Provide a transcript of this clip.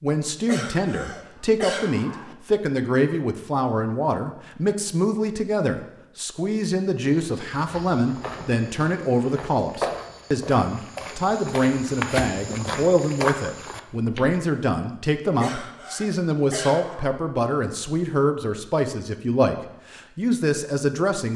When stewed tender, take up the meat, thicken the gravy with flour and water, mix smoothly together, squeeze in the juice of half a lemon, then turn it over the collops. When it is done, tie the brains in a bag and boil them with it. When the brains are done, take them up, season them with salt, pepper, butter, and sweet herbs or spices if you like. Use this as a dressing